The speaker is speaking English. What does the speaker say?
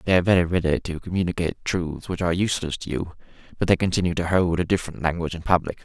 They are very ready to communicate truths which are useless to you, but they continue to hold a different language in public.